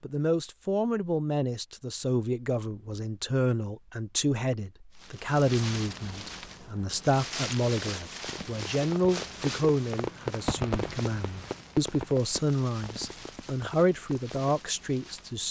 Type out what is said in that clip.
But the most formidable menace to the Soviet government was internal and two-headed: the Kaledin movement and the staff at Mologarev, where General Bukharin had assumed command. Before sunrise, and hurried through the dark streets to